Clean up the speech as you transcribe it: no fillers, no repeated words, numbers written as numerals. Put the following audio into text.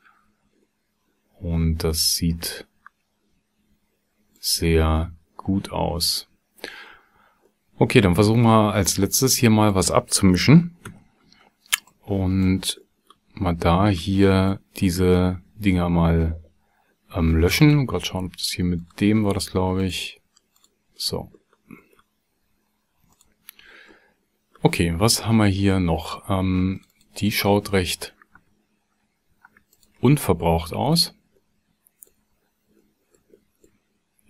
Und das sieht sehr gut aus. Okay, dann versuchen wir als letztes hier mal was abzumischen. Und mal da hier diese Dinger mal löschen. Gerade schauen, ob das hier mit dem war, das glaube ich. So. Okay, was haben wir hier noch? Die schaut recht unverbraucht aus.